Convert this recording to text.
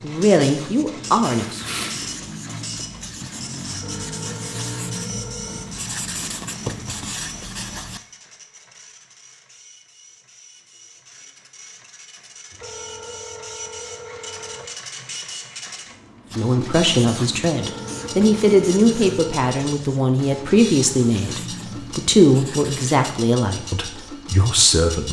Really, you aren't. No impression of his tread. Then he fitted the new paper pattern with the one he had previously made. The two were exactly alike. Your servant